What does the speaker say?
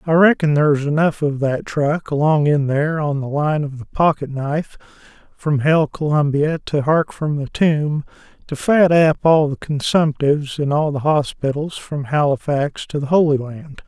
I reckon there's enough of that truck along in there on the line of the pocket knife from Hell Columbia to Hark from the Tomb to fat up all the consumptives in all the hospitals from Halifax to the Holy Land.